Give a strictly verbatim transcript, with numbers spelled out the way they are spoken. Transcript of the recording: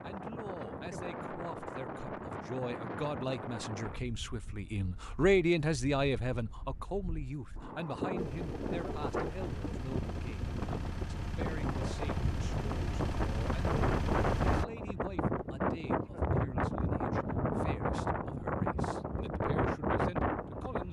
And lo, as they quaffed their cup of joy, a godlike messenger came swiftly in, radiant as the eye of heaven, a comely youth, and behind him there passed an elder of noble gait, bearing the sacred scrolls of law, and his lady wife, a dame of peerless lineage, fairest of her race. That the pair should be sent to Colin